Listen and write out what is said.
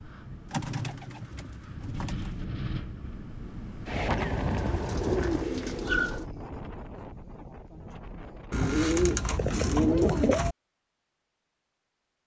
(no speech)